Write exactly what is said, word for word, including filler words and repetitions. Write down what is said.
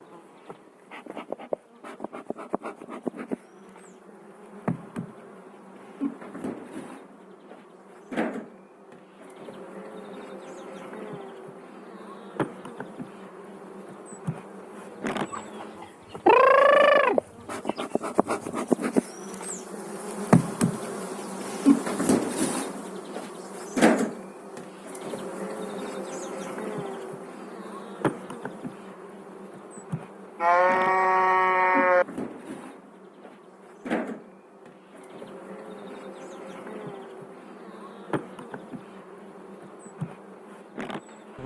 (no speech)